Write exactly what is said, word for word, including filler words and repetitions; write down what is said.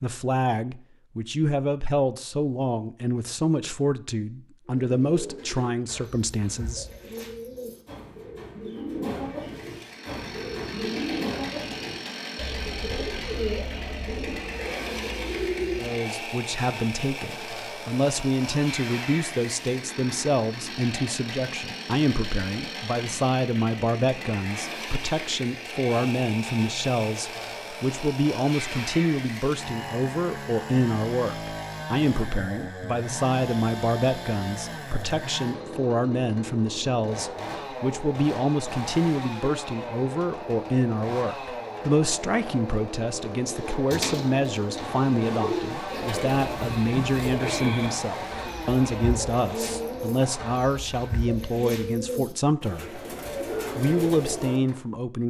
the flag which you have upheld so long and with so much fortitude under the most trying circumstances. Those which have been taken, unless we intend to reduce those states themselves into subjection. I am preparing, by the side of my barbette guns, protection for our men from the shells which will be almost continually bursting over or in our work. I am preparing, by the side of my barbette guns, protection for our men from the shells which will be almost continually bursting over or in our work. The most striking protest against the coercive measures finally adopted was that of Major Anderson himself. Guns against us, unless ours shall be employed against Fort Sumter. We will abstain from opening